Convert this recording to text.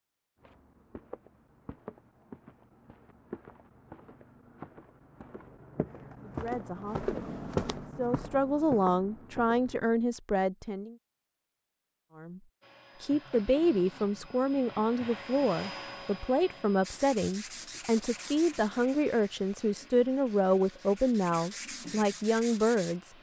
He dreads a hospital, so struggles along, trying to earn his bread tending to the farm. Keep the baby from squirming onto the floor, the plate from upsetting, and to feed the hungry urchins who stood in a row with open mouths, like young birds,